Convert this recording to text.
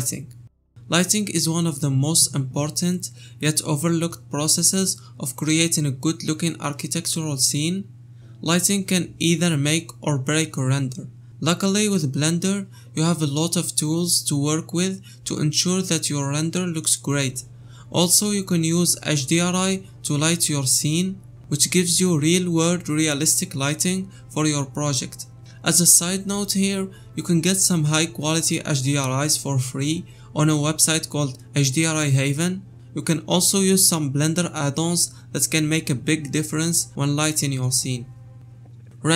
Lighting is one of the most important yet overlooked processes of creating a good looking architectural scene. Lighting can either make or break a render. Luckily with Blender, you have a lot of tools to work with to ensure that your render looks great. Also, you can use HDRI to light your scene, which gives you real-world realistic lighting for your project. As a side note here, you can get some high-quality HDRIs for free on a website called HDRI Haven. You can also use some Blender add-ons that can make a big difference when lighting your scene.